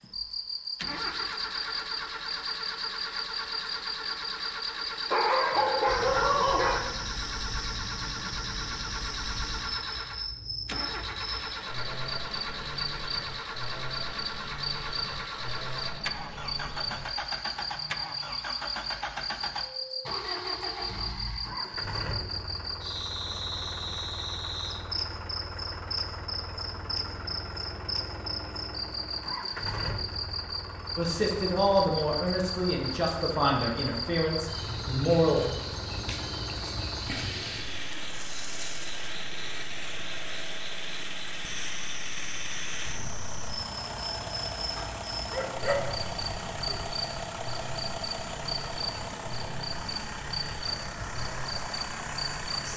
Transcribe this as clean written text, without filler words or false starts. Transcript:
persisted all the more earnestly in justifying their interference in moral